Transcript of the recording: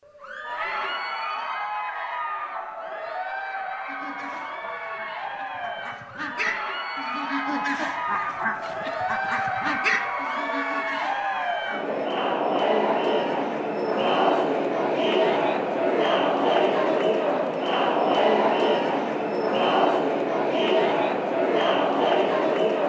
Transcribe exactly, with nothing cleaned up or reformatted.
(no speech)